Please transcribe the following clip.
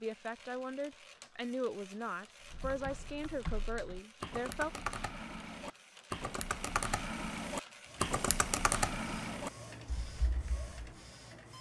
the effect, I wondered? I knew it was not, for as I scanned her covertly, there felt